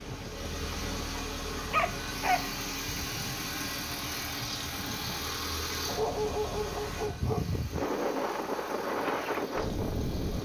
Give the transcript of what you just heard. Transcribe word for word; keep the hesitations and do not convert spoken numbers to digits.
(no speech)